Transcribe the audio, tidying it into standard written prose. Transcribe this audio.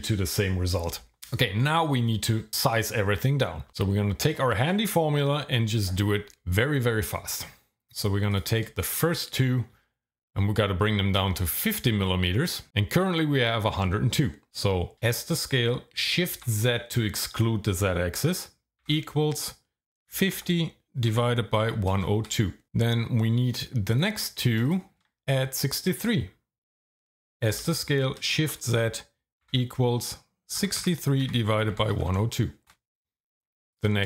to the same result. Okay, now we need to size everything down. So we're going to take our handy formula and just do it very, very fast. So we're going to take the first two and we got to bring them down to 50 millimeters. And currently we have 102. So as the scale, Shift Z to exclude the Z-axis equals 50 divided by 102. Then we need the next two at 63. As the scale, Shift Z equals 63 divided by 102. The next